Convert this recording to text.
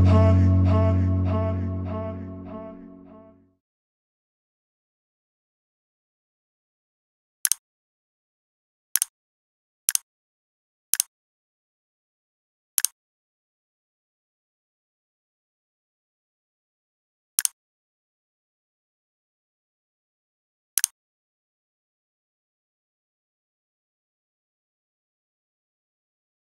(no speech)